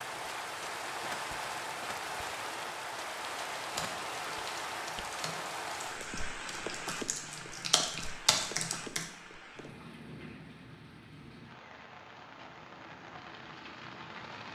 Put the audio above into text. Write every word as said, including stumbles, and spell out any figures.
(no speech)